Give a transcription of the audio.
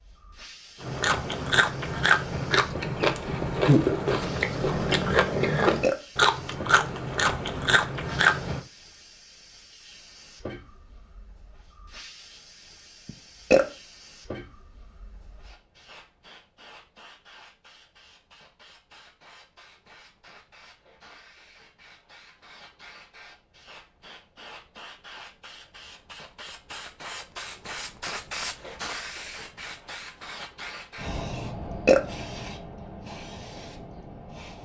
(no speech)